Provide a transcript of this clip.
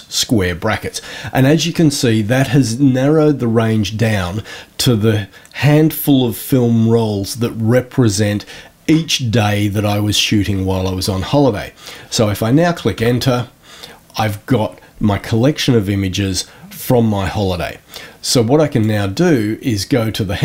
square brackets. And as you can see, that has narrowed the range down to the handful of film rolls that represent each day that I was shooting while I was on holiday. So if I now click enter, I've got my collection of images from my holiday. So what I can now do is go to the